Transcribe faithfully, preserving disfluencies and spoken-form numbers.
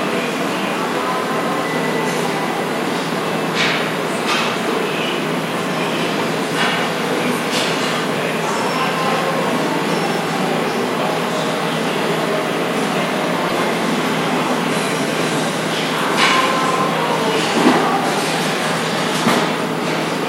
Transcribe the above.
(no speech)